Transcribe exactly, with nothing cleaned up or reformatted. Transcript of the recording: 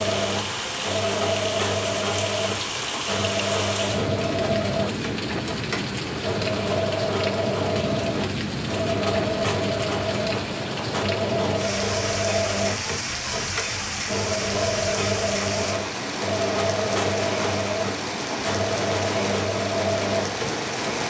(no speech)